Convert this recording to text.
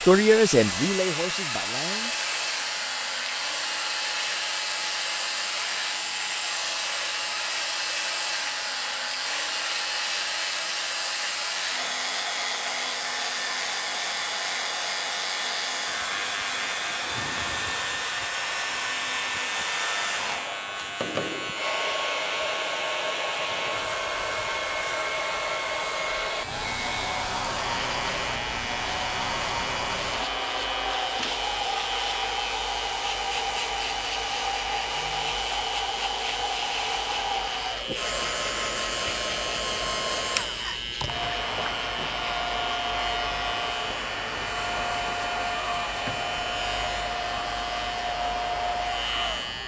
Couriers and relay horses by land.